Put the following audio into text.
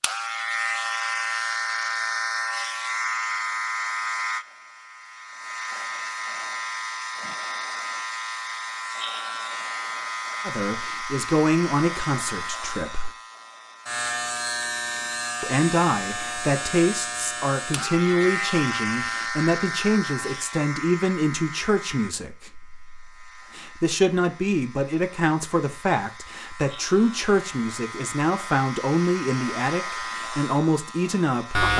Heather is going on a concert trip. And that tastes are continually changing, and that the changes extend even into church music. This should not be, but it accounts for the fact that true church music is now found only in the attic and almost eaten up